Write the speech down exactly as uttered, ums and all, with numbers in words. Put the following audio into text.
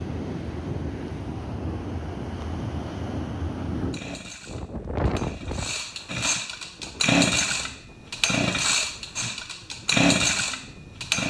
(no speech)